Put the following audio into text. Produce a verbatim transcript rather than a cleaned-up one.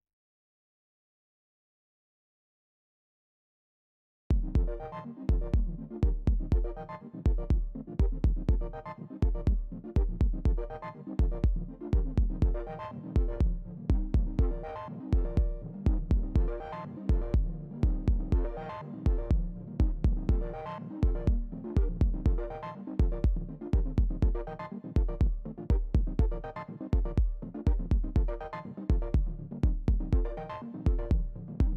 (no speech)